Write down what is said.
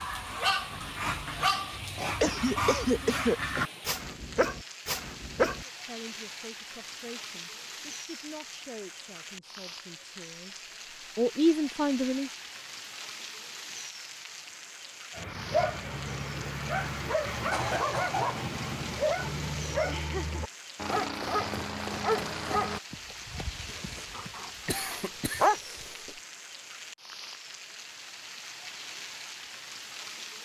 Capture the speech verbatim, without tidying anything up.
fell into a state of frustration which did not show itself in sobs and tears, or even find the relief.